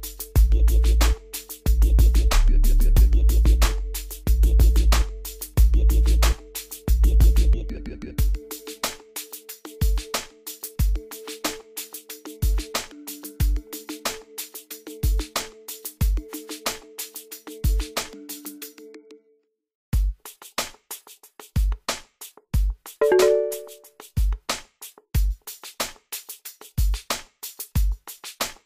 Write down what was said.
(no speech)